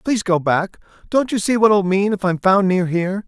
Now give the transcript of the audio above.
Please go back. Don't you see what it'll mean if I'm found near here?